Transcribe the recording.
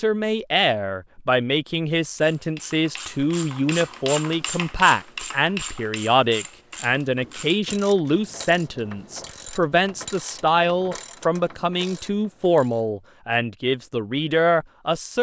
director may err by making his sentences too uniformly compact and periodic, and an occasional loose sentence prevents the style from becoming too formal and gives the reader a